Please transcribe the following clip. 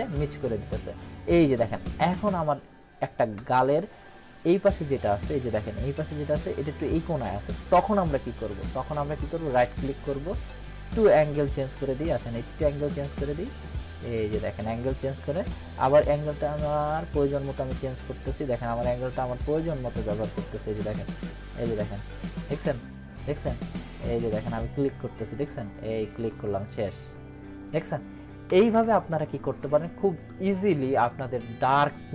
Mix করে দিতেছে। এই যে দেখেন এখন আমার একটা গালের এই পাশে যেটা আছে, এই যে দেখেন এই পাশে যেটা আছে এটা একটু এই কোণায় আছে, তখন আমরা কি করব, রাইট ক্লিক করব, একটু অ্যাঙ্গেল চেঞ্জ করে দিই। আসেন একটু অ্যাঙ্গেল চেঞ্জ করে দিই। এই যে দেখেন অ্যাঙ্গেল চেঞ্জ করে আবার অ্যাঙ্গেলটা আমার প্রয়োজন মতো আমি চেঞ্জ করতেছি। দেখেন আমার অ্যাঙ্গেলটা আমার প্রয়োজন মতো ব্যবহার করতেছি। এই যে দেখেন দেখছেন এই যে দেখেন আমি ক্লিক করতেছি, দেখছেন এই ক্লিক করলাম, শেষ। দেখছেন এইভাবে আপনারা কি করতে পারেন, খুব ইজিলি আপনাদের ডার্ক